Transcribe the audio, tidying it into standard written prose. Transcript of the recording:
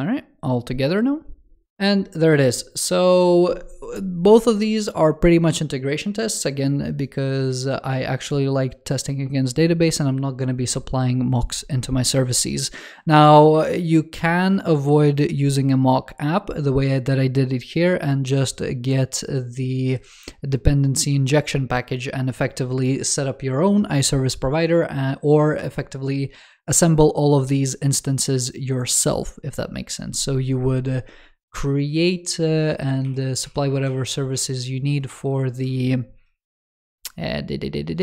All right, all together now. And there it is. So both of these are pretty much integration tests, again, because I actually like testing against database and I'm not going to be supplying mocks into my services. Now, you can avoid using a mock app the way that I did it here and just get the dependency injection package and effectively set up your own iService provider or effectively assemble all of these instances yourself, if that makes sense. So you would create and supply whatever services you need for the